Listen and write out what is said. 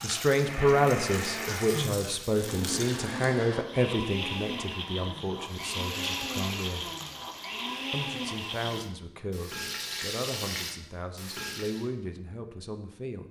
The strange paralysis of which I have spoken seemed to hang over everything connected with the unfortunate soldiers of the Crimea. Hundreds and thousands were killed, but other hundreds and thousands lay wounded and helpless on the field.